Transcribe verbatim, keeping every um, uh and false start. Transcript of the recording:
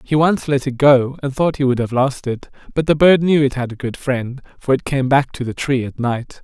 He once let it go and thought he would have lost it, but the bird knew it had a good friend, for it came back to the tree at night.